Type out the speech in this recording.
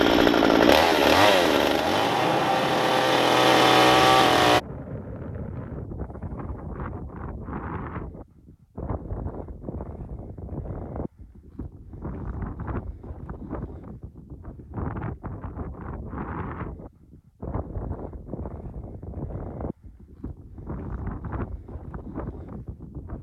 (no speech)